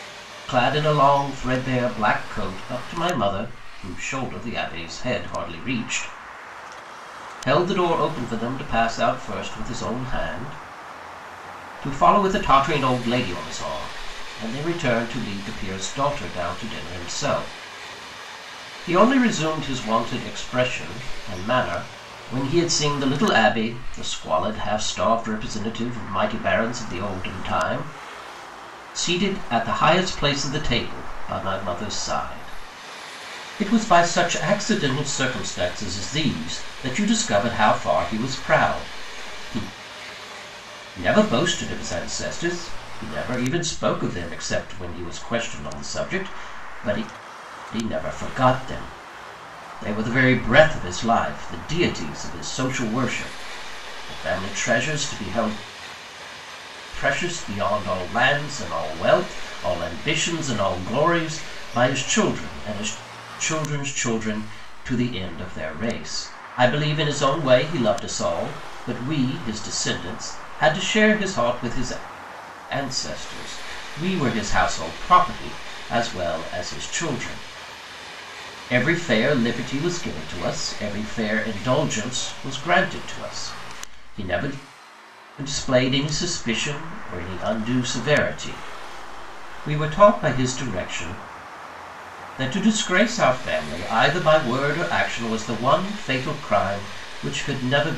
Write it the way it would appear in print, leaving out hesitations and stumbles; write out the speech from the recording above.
clad in a long threadbare black coat up to my mother, whose shoulder the Abbé's head hardly reached, held the door open for them to pass out first with his own hand, to follow with a tottering old lady on his arm, and then returned to lead the peer's daughter down to dinner himself. He only resumed his wonted expression and manner when he had seen the little Abbé, the squalid, half-starved representative of mighty barons of the olden time, seated at the highest place of the table by my mother's side. It was by such accidental circumstances as these that you discovered how far he was proud. He never boasted of his ancestors. He never even spoke of them except when he was questioned on the subject, but he never forgot them. They were the very breath of his life, the deities of his social worship, the family treasures to be held precious beyond all lands and all wealth, all ambitions and all glories, by his children and his children's children to the end of their race. I believe in his own way he loved us all, but we, his descendants, had to share his heart with his ancestors. We were his household property, as well as his children. Every fair liberty was given to us, every fair indulgence was granted to us. He never displayed any suspicion or any undue severity. We were taught by his direction that to disgrace our family, either by word or action, was the one fatal crime which could never